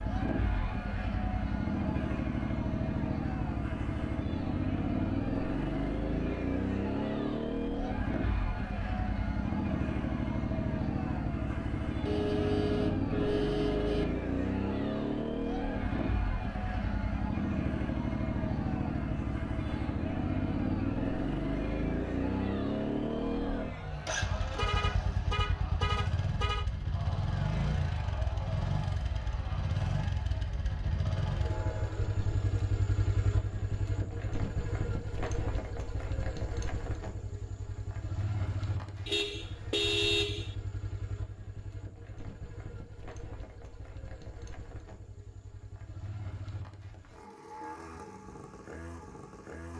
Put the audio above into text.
(no speech)